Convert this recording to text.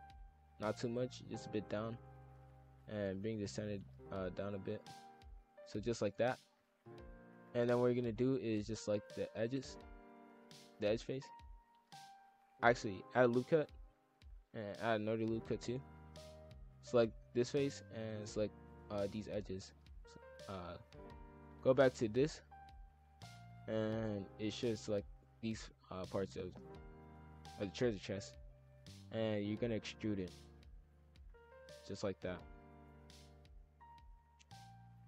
not too much, just a bit down, and bring the center down a bit, so just like that. And then what we're gonna do is just like the edges, the edge face, actually add a loop cut and add another loop cut too. Select this face and select these edges. Go back to this and it should select these parts of the treasure chest, and you're gonna extrude it just like that.